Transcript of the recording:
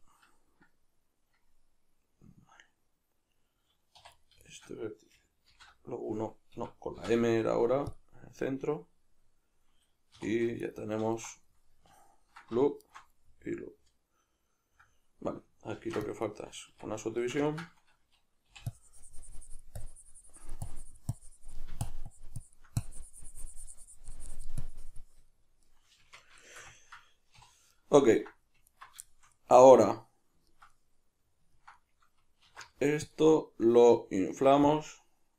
Este vértice. Luego uno, no, con la M era ahora en el centro. Y ya tenemos loop y loop. Vale, aquí lo que falta es una subdivisión. Ok, ahora esto lo inflamos